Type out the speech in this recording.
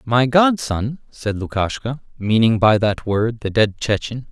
"My godson," said Lukashka, meaning by that word the dead Chechen,